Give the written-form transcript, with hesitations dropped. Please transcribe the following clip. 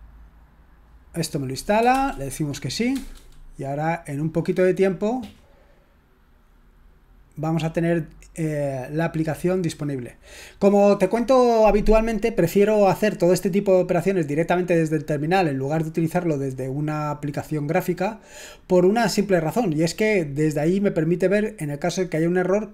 Esto me lo instala, le decimos que sí. Y ahora en un poquito de tiempo vamos a tener la aplicación disponible. Como te cuento habitualmente, prefiero hacer todo este tipo de operaciones directamente desde el terminal en lugar de utilizarlo desde una aplicación gráfica, por una simple razón, y es que desde ahí me permite ver, en el caso de que haya un error,